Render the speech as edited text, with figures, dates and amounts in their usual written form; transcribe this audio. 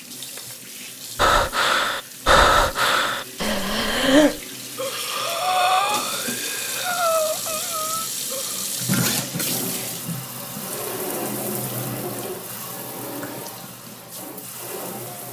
(no speech)